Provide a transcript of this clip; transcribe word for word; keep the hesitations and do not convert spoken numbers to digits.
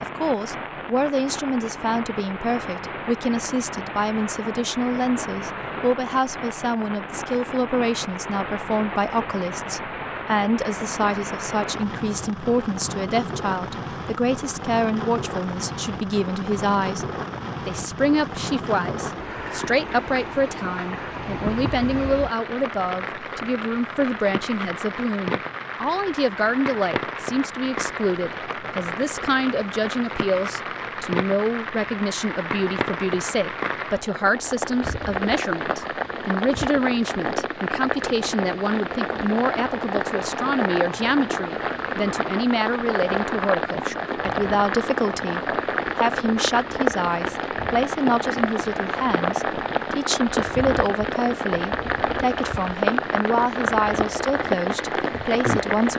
Of course, where the instrument is found to be imperfect, we can assist it by means of additional lenses, or perhaps by some one of the skilful operations now performed by oculists. And as the sight is of such increased importance to a deaf child, the greatest care and watchfulness should be given to his eyes. They spring up sheaf-wise, straight upright for a time, and only bending a little outward above, to give room for the branching heads of bloom. All idea of garden delight seems to be excluded, as this kind of judging appeals to no recognition of beauty for beauty's sake, but to hard systems of measurement and rigid arrangement and computation that one would think more applicable to astronomy or geometry than to any matter relating to horticulture. But without difficulty, have him shut his eyes, place an object in his little hands, teach him to feel it over carefully, take it from him, and while his eyes are still closed, place it once